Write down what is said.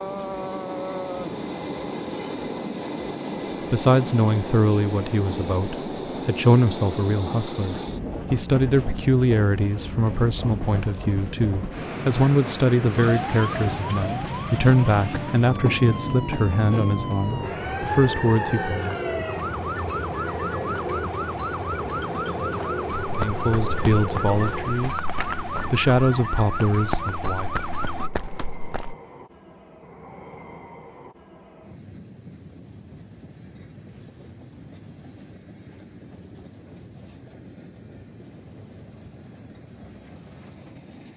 Besides knowing thoroughly what he was about, had shown himself a real hustler. He studied their peculiarities from a personal point of view, too, as one would study the varied characters of men. He turned back, and after she had slipped her hand on his arm, the first words he the enclosed fields of olive trees, the shadows of poplars of wide